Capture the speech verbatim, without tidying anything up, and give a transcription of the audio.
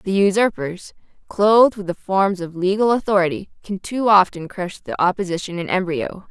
The usurpers, clothed with the forms of legal authority, can too often crush the opposition in embryo.